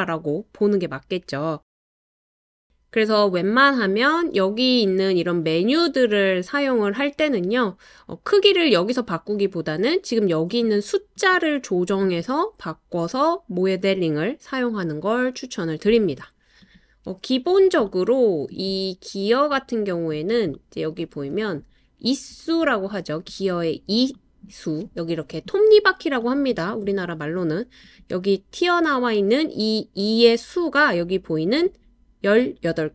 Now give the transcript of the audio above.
라고 보는 게 맞겠죠. 그래서 웬만하면 여기 있는 이런 메뉴들을 사용을 할 때는요, 크기를 여기서 바꾸기보다는 지금 여기 있는 숫자를 조정해서 바꿔서 모델링을 사용하는 걸 추천을 드립니다. 기본적으로 이 기어 같은 경우에는 이제 여기 보이면 이수라고 하죠. 기어의 이수, 여기 이렇게 톱니바퀴라고 합니다. 우리나라 말로는. 여기 튀어나와 있는 이 2의 수가 여기 보이는 18